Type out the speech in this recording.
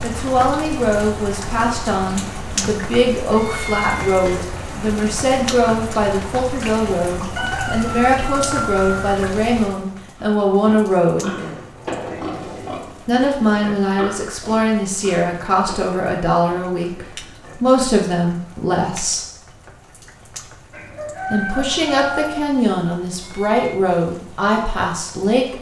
The Tuolumne Grove was passed on the Big Oak Flat Road, the Merced Grove by the Coulterville Road, and the Mariposa Grove by the Raymond and Wawona Road. None of mine when I was exploring the Sierra cost over $1 a week. Most of them less. And pushing up the canyon on this bright road, I passed Lake